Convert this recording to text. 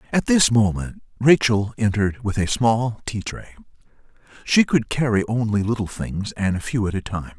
At this moment, Rachel entered with a small tea tray. She could carry only little things and a few at a time.